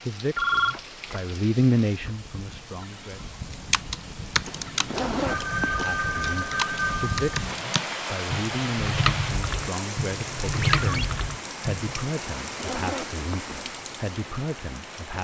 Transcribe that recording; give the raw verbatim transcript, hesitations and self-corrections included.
His victory, by relieving the nation from a strong threat, his victory, by relieving the nation from a strong dread of popular tyranny, had deprived him of half the influence, had deprived him of half